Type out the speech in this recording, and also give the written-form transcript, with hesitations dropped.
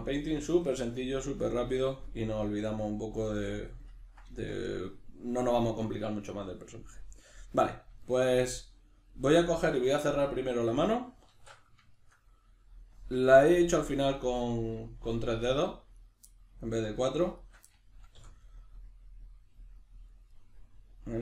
Painting súper sencillo, súper rápido y nos olvidamos un poco de... No nos vamos a complicar mucho más del personaje. Vale, pues voy a coger y voy a cerrar primero la mano. La he hecho al final con 3 dedos en vez de 4.